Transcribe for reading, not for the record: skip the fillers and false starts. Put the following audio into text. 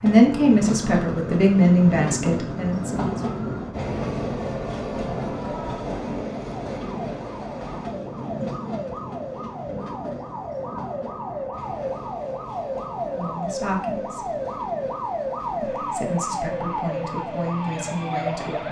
And then came Mrs. Pepper with the big mending basket, and it said, stockings, said Mrs. Pepper, pointing to a coin, placing away into a